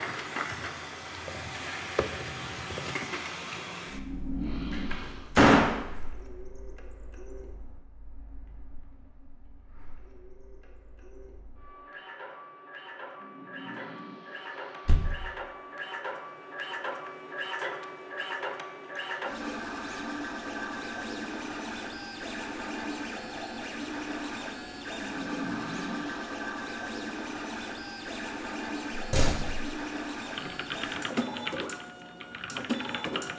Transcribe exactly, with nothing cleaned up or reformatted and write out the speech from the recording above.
(no speech)